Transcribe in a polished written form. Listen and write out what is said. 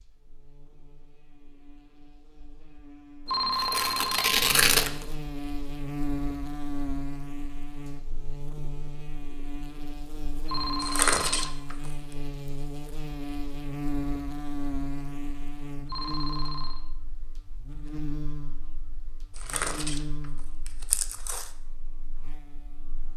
(no speech)